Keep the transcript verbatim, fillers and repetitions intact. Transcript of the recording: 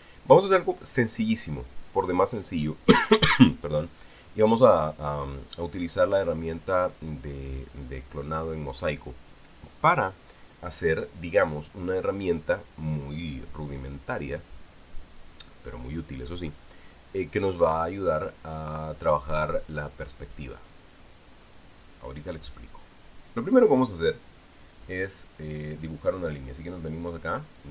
Vamos a hacer algo sencillísimo, por demás sencillo, perdón, y vamos a, a, a utilizar la herramienta de, de clonado en mosaico para hacer, digamos, una herramienta muy rudimentaria, pero muy útil, eso sí, eh, que nos va a ayudar a trabajar la perspectiva. Ahorita le explico. Lo primero que vamos a hacer es eh, dibujar una línea, así que nos venimos acá,